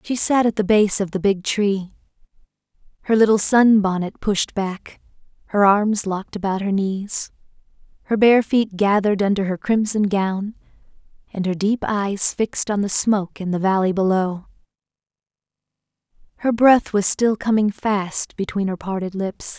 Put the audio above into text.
She sat at the base of the big tree, her little sunbonnet pushed back, her arms locked about her knees, her bare feet gathered under her crimson gown, and her deep eyes fixed on the smoke in the valley below. Her breath was still coming fast between her parted lips.